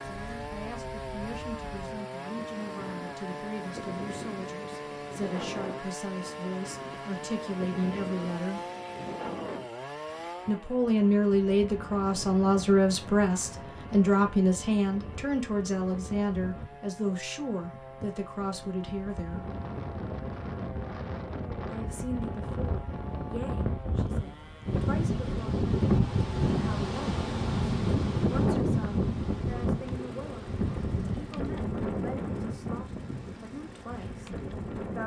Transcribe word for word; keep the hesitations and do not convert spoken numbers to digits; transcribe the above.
I ask for permission to present the Legion of Honor to the bravest of your soldiers, said a sharp, precise voice, articulating every letter. Napoleon merely laid the cross on Lazarev's breast and, dropping his hand, turned towards Alexander as though sure that the cross would adhere there. I have seen thee before, yea, she said, twice before. How long? Once I saw thee, fairest thing in the world, and evil men were ready to slaughter, but not twice. Thou